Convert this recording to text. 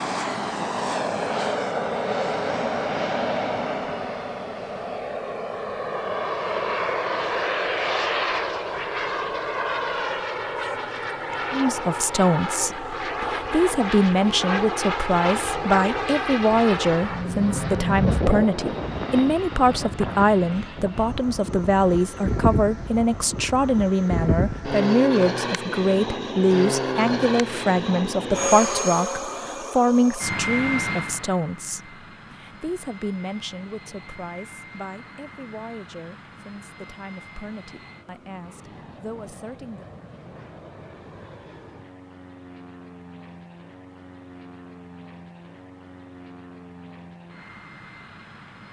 Of stones. These have been mentioned with surprise by every voyager since the time of Pernety. In many parts of the island, the bottoms of the valleys are covered in an extraordinary manner by myriads of great, loose, angular fragments of the quartz rock, forming streams of stones. These have been mentioned with surprise by every voyager since the time of Pernety. I asked, though asserting that